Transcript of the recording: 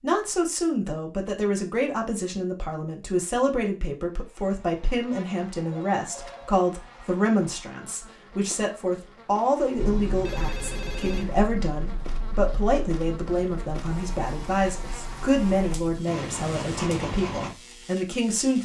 Not so soon, though, but that there was a great opposition in the Parliament to a celebrated paper put forth by Pym and Hampden and the rest, called the Remonstrance, which set forth all the illegal acts that the king had ever done, but politely laid the blame of them on his bad advisers. Good many Lord Mayors, however, to make a people, and the king soon